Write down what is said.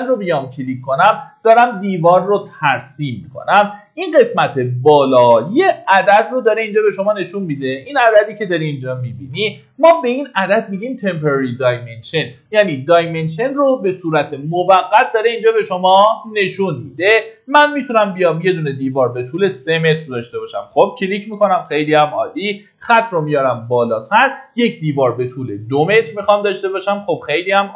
رو بیام کلیک کنم دارم دیوار رو ترسیم میکنم. این قسمت بالا یه عدد رو داره اینجا به شما نشون میده. این عددی که داری اینجا میبینی ما به این عدد میگیم temporary dimension، یعنی دایمنشن رو به صورت موقت داره اینجا به شما نشون میده. من میتونم بیام یه دونه دیوار به طول 3 متر داشته باشم. خب کلیک میکنم، خیلی هم عالی. خط رو میارم بالاتر، یک دیوار به طول 2 متر میخوام داشته باشم. خب خیلی هم